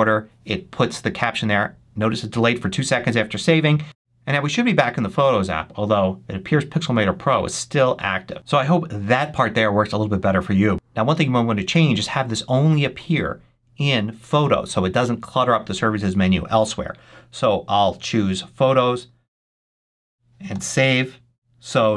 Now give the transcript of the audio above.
order. It puts the caption there. Notice it's delayed for 2 seconds after saving. And now we should be back in the Photos app, although it appears Pixelmator Pro is still active. So I hope that part there works a little bit better for you. Now one thing you might want to change is have this only appear in Photos so it doesn't clutter up the Services menu elsewhere. So I'll choose Photos and Save. So